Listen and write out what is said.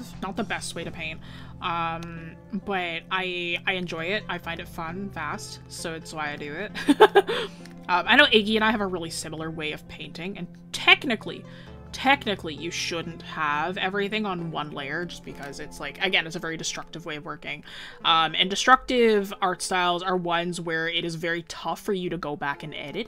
not the best way to paint, but I enjoy it. I find it fun, fast, so it's why I do it. I know Iggy and I have a really similar way of painting, and technically you shouldn't have everything on one layer just because it's like, again, it's a very destructive way of working. And destructive art styles are ones where it is very tough for you to go back and edit.